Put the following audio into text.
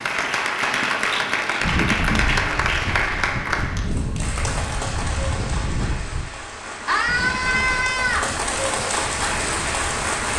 (no speech)